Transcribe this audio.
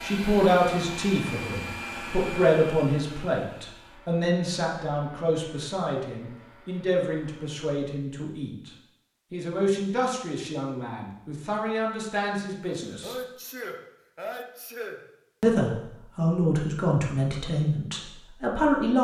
She poured out his tea for him, put bread upon his plate, and then sat down close beside him, endeavouring to persuade him to eat. He's a most industrious young man, who thoroughly understands his business. Thither, our Lord had gone to an entertainment, apparently